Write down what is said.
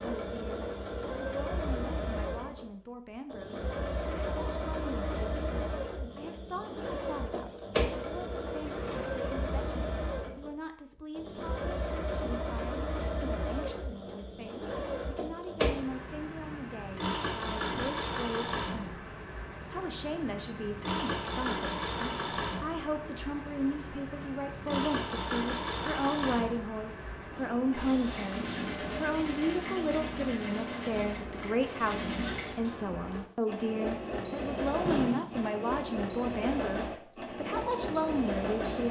It was well remembered by Roger and Thorpe Ambrose. Each monument was good. I have thought about it. What fancy has taken possession of it? You are not displeased, Papa?" she inquired, looking up anxiously into his face. "I cannot even lay my finger on the day when his eyes first blazed with tenderness." "How ashamed I should be if you were excited, Elsie! I hope the trumpery newspaper he writes for won't succeed. Her own riding horse, her own pony carriage, her own beautiful little sitting room upstairs at the great house, and so on. Oh dear, it was lonely enough in my lodging in Thorpe Ambrose, but how much lonelier it is here!